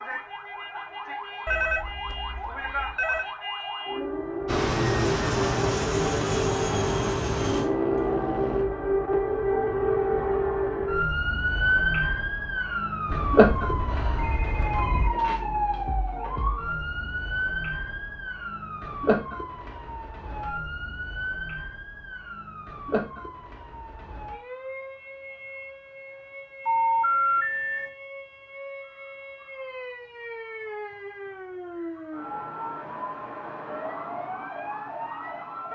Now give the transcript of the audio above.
(no speech)